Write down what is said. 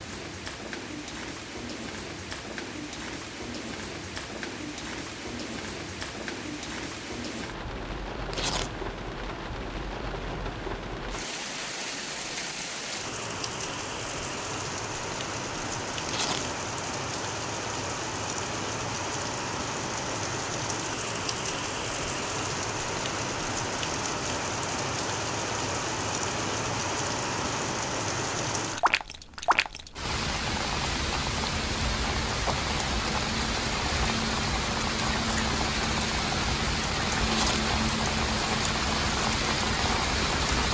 (no speech)